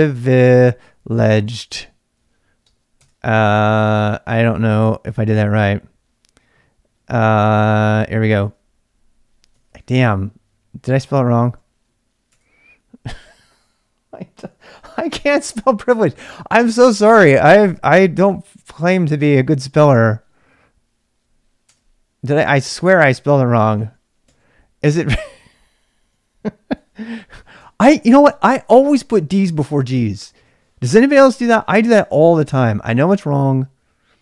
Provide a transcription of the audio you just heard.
Privileged. I don't know if I did that right. Here we go. Damn. Did I spell it wrong? I can't spell privilege. I'm so sorry. I don't claim to be a good speller. I swear I spelled it wrong. Is it? You know what? I always put D's before G's. Does anybody else do that? I do that all the time. I know it's wrong.